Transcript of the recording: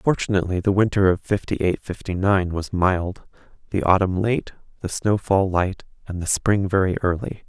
Fortunately, the winter of 58-59 was mild, the autumn late, the snowfall light, and the spring very early.